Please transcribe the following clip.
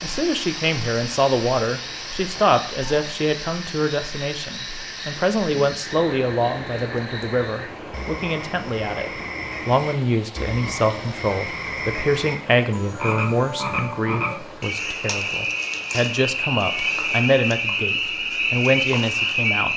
As soon as she came here and saw the water, she stopped as if she had come to her destination, and presently went slowly along by the brink of the river, looking intently at it. Long unused to any self-control, the piercing agony of her remorse and grief was terrible. I had just come up. I met him at the gate, and went in as he came out.